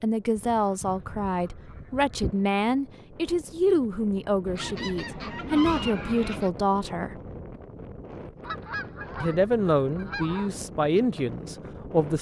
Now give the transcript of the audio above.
And the gazelles all cried, "Wretched man, it is you whom the ogre should eat, and not your beautiful daughter." I had never known the use by Indians of the